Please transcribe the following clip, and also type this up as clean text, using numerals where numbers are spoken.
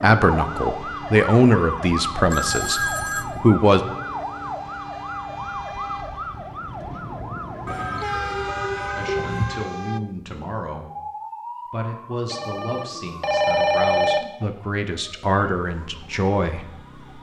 Abernuckle, the owner of these premises, who was... until noon tomorrow. But it was the love scenes that aroused the greatest ardor and joy.